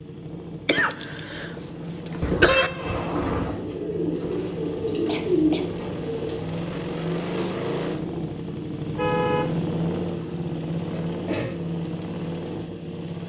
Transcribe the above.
(no speech)